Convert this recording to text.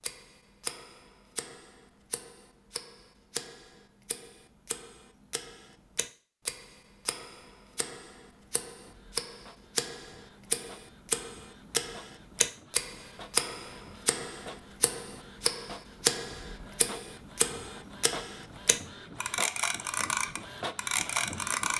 (no speech)